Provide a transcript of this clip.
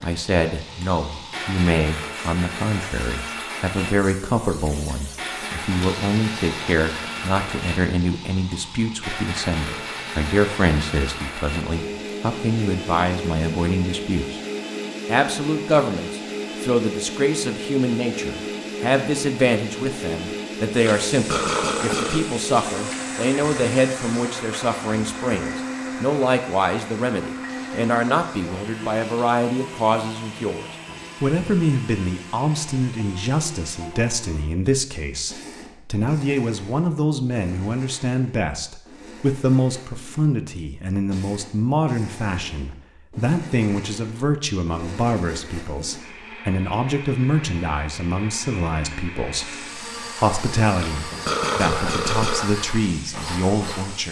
I said, "No, you may, on the contrary, have a very comfortable one, if you will only take care not to enter into any disputes with the assembly." "My dear friend," says he pleasantly, "how can you advise my avoiding disputes?" "Absolute governments throw the disgrace of human nature, have this advantage with them, that they are simple. If the people suffer, they know the head from which their suffering springs, know likewise the remedy, and are not bewildered by a variety of causes and cures." Whatever may have been the obstinate injustice of destiny in this case, Thénardier was one of those men who understand best, with the most profundity and in the most modern fashion, that thing which is a virtue among barbarous peoples, and an object of merchandise among civilized peoples. Hospitality, that at the tops of the trees of the old orchard.